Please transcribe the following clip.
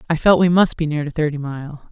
I felt we must be near to 30 Mile.